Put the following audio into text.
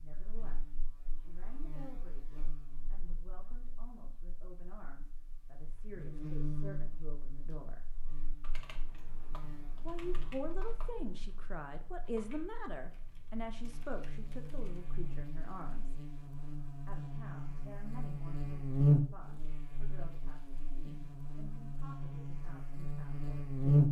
Nevertheless, she rang the bell bravely and was welcomed almost with open arms by the serious-faced servant who opened the door. "Why, you poor little thing," she cried, "what is the matter?" And as she spoke, she took the little creature in her arms. Out of town, there are many more places for fun, for girls past 16, than can possibly be found in town or